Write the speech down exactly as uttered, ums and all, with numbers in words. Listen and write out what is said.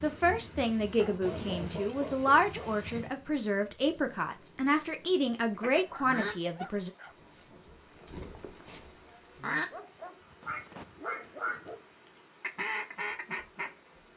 The first thing the Gigaboo came to was a large orchard of preserved apricots, and after eating a great quantity of the preserved